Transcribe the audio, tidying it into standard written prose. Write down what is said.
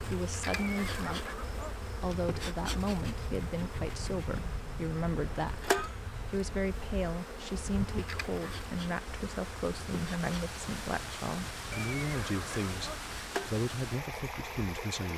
He was suddenly drunk, although till that moment he had been quite sober. He remembered that. He was very pale. She seemed to be cold and wrapped herself closely in her magnificent black shawl. I know you all do things, though it had never occurred to me to concern you.